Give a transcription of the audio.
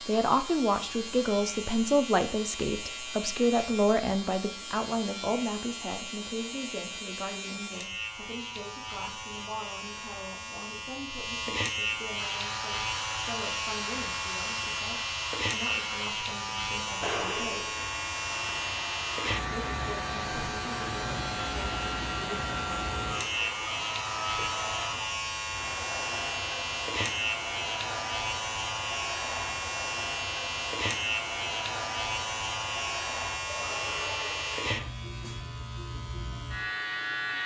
They had often watched with giggles the pencil of light that escaped, obscured at the lower end by the outline of old Nappy's head, and occasionally drank to regard the angel, having filled his glass from the bottle on the kettle, while his son put his face to the man and said, "So it's fine women, she said, and that was the last time I think I ever said.